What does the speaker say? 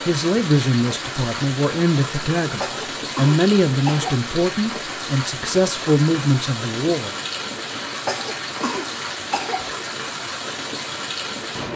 His labors in this department were aimed at the capital, and many of the most important and successful movements of the war